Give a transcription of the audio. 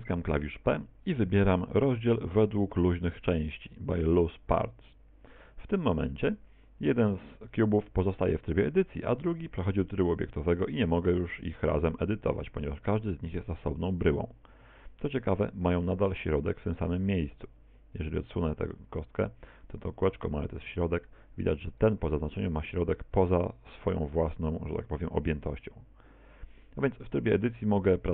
naciskam klawisz P i wybieram rozdział według luźnych części, by loose parts. W tym momencie jeden z cubów pozostaje w trybie edycji, a drugi przechodzi do trybu obiektowego i nie mogę już ich razem edytować, ponieważ każdy z nich jest osobną bryłą. Co ciekawe, mają nadal środek w tym samym miejscu. Jeżeli odsunę tę kostkę, to kółeczko małe to jest środek. Widać, że ten po zaznaczeniu ma środek poza swoją własną, że tak powiem, objętością. A więc w trybie edycji mogę